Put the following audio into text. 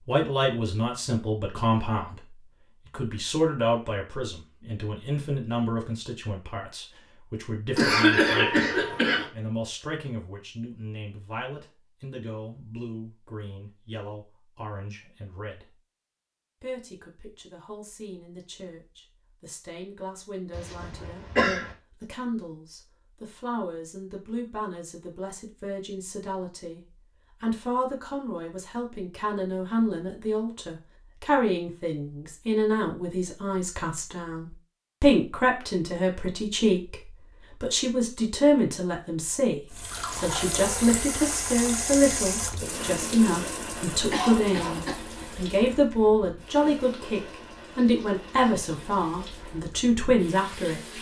White light was not simple but compound. It could be sorted out by a prism into an infinite number of constituent parts, which were differently reflected, and the most striking of which Newton named violet, indigo, blue, green, yellow, orange, and red. Bertie could picture the whole scene in the church, the stained glass windows lighted up, the candles, the flowers and the blue banners of the Blessed Virgin's sodality, and Father Conroy was helping Canon O'Hanlon at the altar, carrying things in and out with his eyes cast down. Pink crept into her pretty cheek, but she was determined to let them see, so she just lifted her skirts a little, just enough, and took good aim, and gave the ball a jolly good kick, and it went ever so far, and the two twins after it.